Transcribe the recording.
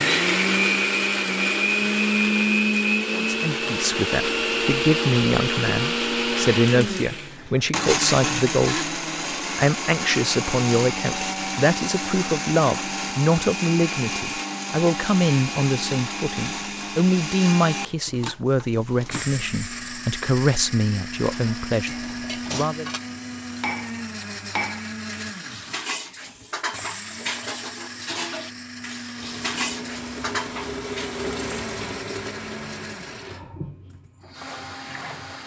"Take peace with them. Forgive me, young man," said OEnothea, when she caught sight of the gold. "I am anxious upon your account. That is a proof of love, not of malignity. I will come in on the same footing. Only deem my kisses worthy of recognition, and caress me at your own pleasure, rather."